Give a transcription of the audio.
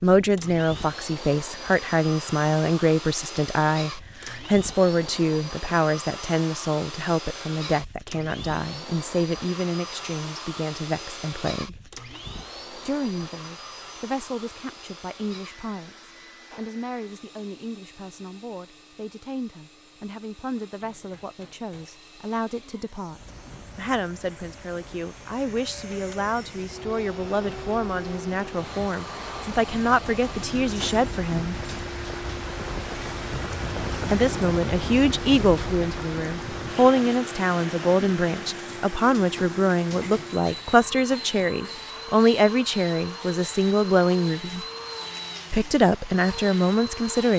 Modred's narrow foxy face, heart-hiding smile, and grey persistent eye. Henceforward, too, the powers that tend the soul to help it from the death that cannot die, and save it even in extremes, began to vex and plague. During the voyage, the vessel was captured by English pirates, and as Mary was the only English person on board, they detained her, and having plundered the vessel of what they chose, allowed it to depart. "Madam," said Prince Curlicue, "I wish to be allowed to restore your beloved Florimond to his natural form, since I cannot forget the tears you shed for him." At this moment a huge eagle flew into the room, holding in its talons a golden branch, upon which were growing what looked like clusters of cherries, only every cherry was a single glowing ruby. Picked it up, and after a moment's consideration